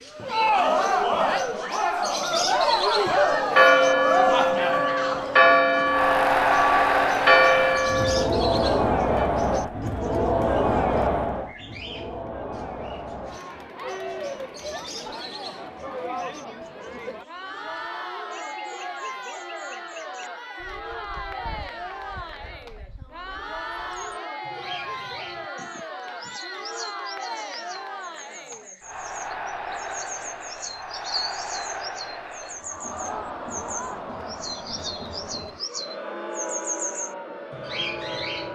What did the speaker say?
(no speech)